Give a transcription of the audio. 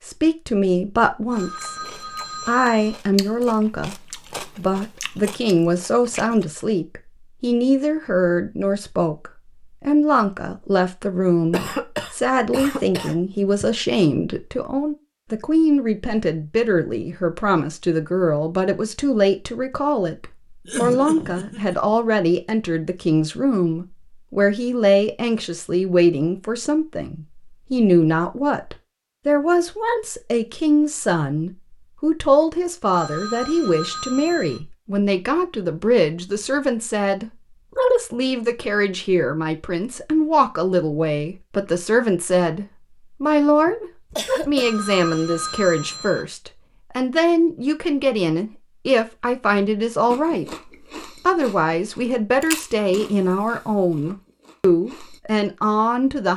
Speak to me but once. I am your Lanka." But the king was so sound asleep, he neither heard nor spoke, and Lanka left the room, sadly thinking he was ashamed to own. The queen repented bitterly her promise to the girl, but it was too late to recall it, for Lanka had already entered the king's room, where he lay anxiously waiting for something, he knew not what. There was once a king's son who told his father that he wished to marry. When they got to the bridge, the servant said, "Let us leave the carriage here, my prince, and walk a little way." But the servant said, "My lord, let me examine this carriage first, and then you can get in if I find it is all right. Otherwise, we had better stay in our own." And on to the